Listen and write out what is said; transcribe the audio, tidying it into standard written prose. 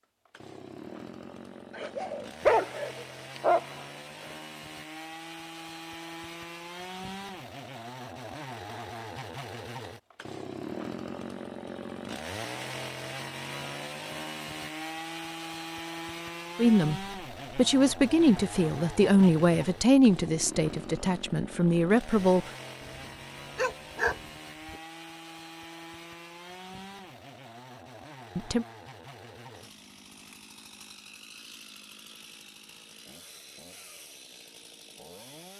Between them, but she was beginning to feel that the only way of attaining to this state of detachment from the irreparable